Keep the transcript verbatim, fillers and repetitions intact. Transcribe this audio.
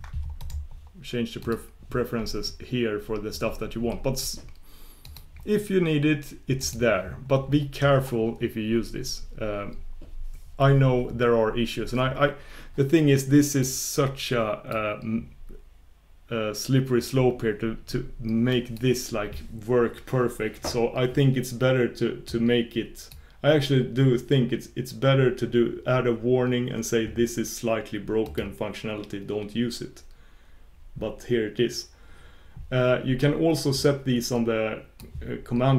change the pref preferences here for the stuff that you want. But if you need it, it's there. But be careful if you use this. Um, I know there are issues, and I, I the thing is, this is such a, a, a slippery slope here to to make this like work perfect. So I think it's better to to make it. I actually do think it's it's better to do add a warning and say this is slightly broken functionality, don't use it. But here it is. Uh, you can also set these on the uh, command